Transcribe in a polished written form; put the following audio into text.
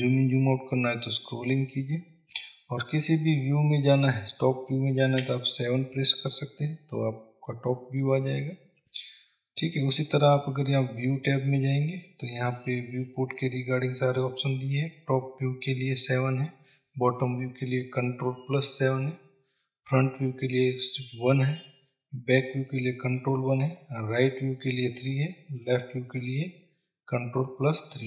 Zoom in zoom out करना है तो स्क्रॉलिंग कीजिए, और किसी भी व्यू में जाना है, टॉप व्यू में जाना है तो आप 7 प्रेस कर सकते हैं तो आपका टॉप व्यू आ जाएगा। ठीक है, उसी तरह आप अगर यहाँ व्यू टैब में जाएंगे तो यहाँ पे व्यू पोर्ट के रिगार्डिंग सारे ऑप्शन दिए हैं। टॉप व्यू के लिए 7 है, बॉटम व्यू के लिए Ctrl+7 है, फ्रंट व्यू के लिए 1 है, बैक व्यू के लिए Ctrl+1 है, राइट व्यू के लिए 3 है, लेफ्ट व्यू के लिए Ctrl+3